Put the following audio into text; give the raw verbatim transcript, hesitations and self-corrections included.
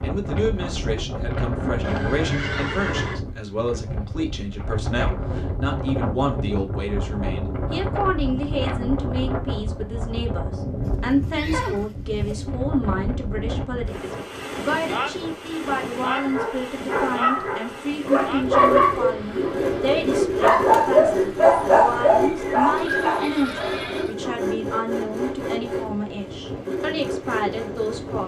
and with the new administration had come fresh decorations and furnishings, as well as a complete change of personnel. Not even one of the old waiters remained. He accordingly hastened to make peace with his neighbors, and thenceforth gave his whole mind to British politics, guided chiefly by the violent spirit of the climate and frequent tensions of Parliament. They displayed capacity, violence, might, and energy which had been unknown to any former age. Only expanded those qualities.